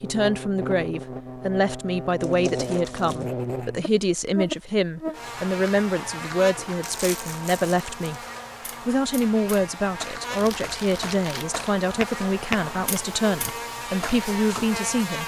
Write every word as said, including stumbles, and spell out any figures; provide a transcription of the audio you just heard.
He turned from the grave, and left me by the way that he had come, but the hideous image of him, and the remembrance of the words he had spoken, never left me. Without any more words about it, our object here today is to find out everything we can about Mister Turner, and the people who have been to see him.